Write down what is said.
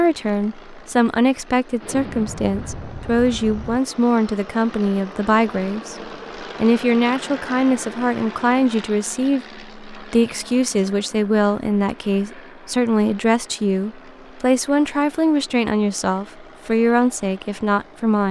return, some unexpected circumstance throws you once more into the company of the Bygraves, and if your natural kindness of heart inclines you to receive the excuses which they will, in that case, certainly address to you, place one trifling restraint on yourself, for your own sake, if not for mine.